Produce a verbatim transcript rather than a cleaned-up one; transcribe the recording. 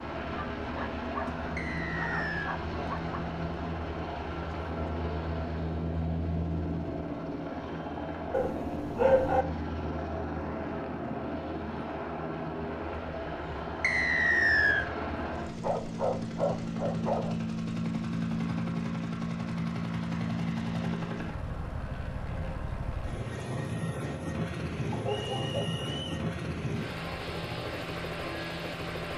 (no speech)